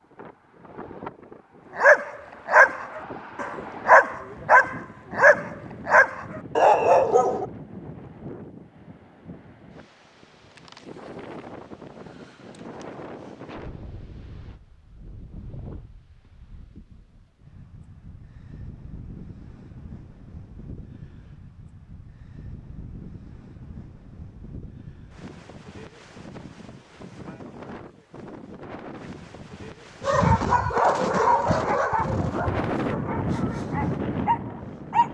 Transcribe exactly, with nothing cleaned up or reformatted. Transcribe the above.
(no speech)